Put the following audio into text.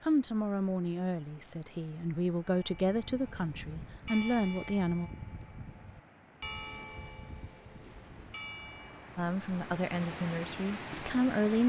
"Come tomorrow morning early," said he, "and we will go together to the country and learn what the animal..." From the other end of the nursery. "Come early